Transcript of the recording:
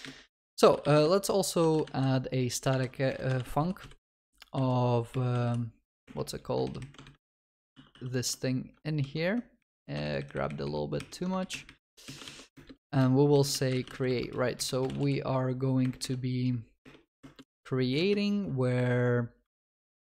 So let's also add a static func of what's it called, this thing in here. Grabbed a little bit too much, and we will say create, right? So we are going to be creating where